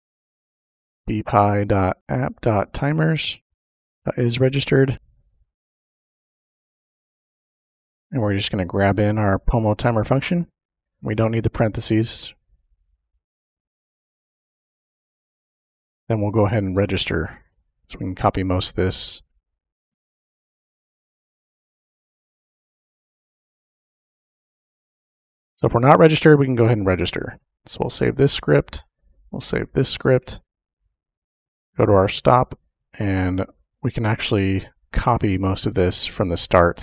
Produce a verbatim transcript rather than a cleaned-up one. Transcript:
bpi.app.timers is registered. And we're just going to grab in our Pomo timer function. We don't need the parentheses. Then we'll go ahead and register. So we can copy most of this. So if we're not registered, we can go ahead and register. So we'll save this script. We'll save this script. Go to our stop, and we can actually copy most of this from the start